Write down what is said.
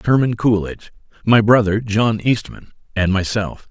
Herman Coolidge, my brother John Eastman, and myself.